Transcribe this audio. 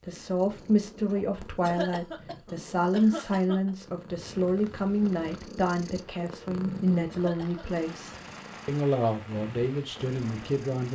The soft mystery of twilight, the solemn silence of the slowly coming night, dawned at Catherine in that lonely place. Aloud while David stood in the Kidron